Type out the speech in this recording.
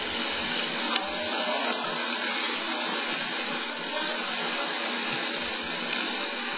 (no speech)